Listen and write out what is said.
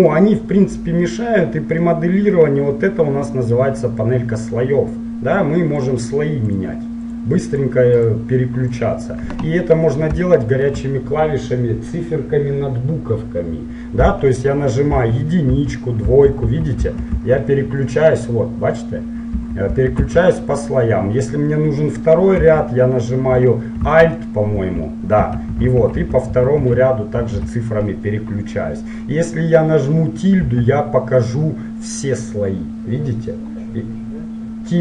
Они в принципе мешают, и при моделировании вот это у нас называется панелька слоев. Да, мы можем слои менять, быстренько переключаться. И это можно делать горячими клавишами, циферками над буковками. Да, то есть я нажимаю единичку, двойку, видите, я переключаюсь, вот, бачите, переключаюсь по слоям. Если мне нужен второй ряд, я нажимаю Alt, по-моему, да, и вот, и по второму ряду также цифрами переключаюсь. Если я нажму тильду, я покажу все слои, видите?